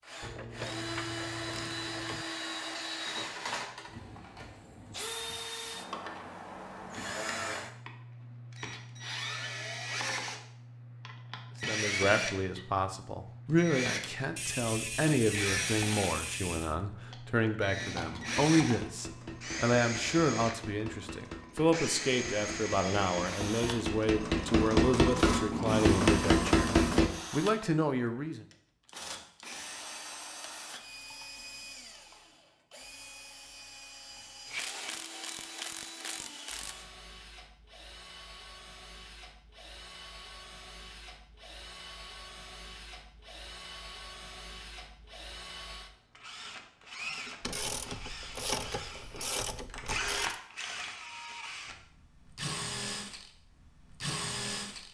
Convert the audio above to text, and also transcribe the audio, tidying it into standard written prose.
As rapidly as possible. Really, I can't tell any of you a thing more, she went on, turning back to them. Only this, and I am sure it ought to be interesting. Philip escaped after about an hour and made his way to where Elizabeth was reclining in her deck chair. We'd like to know your reason.